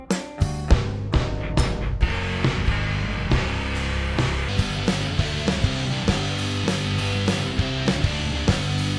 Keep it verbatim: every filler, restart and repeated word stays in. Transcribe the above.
(no speech)